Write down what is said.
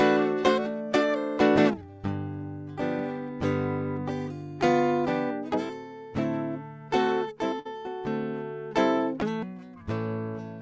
(no speech)